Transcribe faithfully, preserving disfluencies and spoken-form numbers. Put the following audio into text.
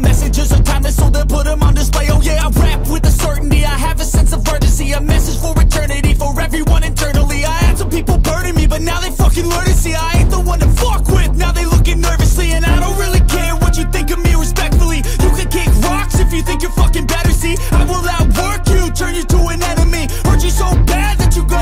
Messages are timeless, so they'll put them on display. Oh yeah, I rap with a certainty, I have a sense of urgency, a message for eternity, for everyone internally. I had some people burning me, but now they fucking learn to see I ain't the one to fuck with, now they looking nervously. And I don't really care what you think of me, respectfully. You can kick rocks if you think you're fucking better, see I will outwork you, turn you to an enemy, hurt you so bad that you go